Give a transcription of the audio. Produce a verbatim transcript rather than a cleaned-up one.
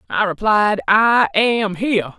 I replied, I am here.